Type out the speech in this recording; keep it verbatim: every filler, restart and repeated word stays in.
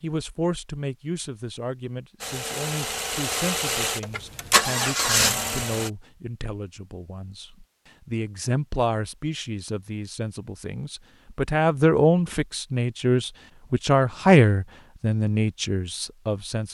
He was forced to make use of this argument, since only through sensible things can we come to know intelligible ones. The exemplar species of these sensible things, but have their own fixed natures, which are higher than the natures of sensible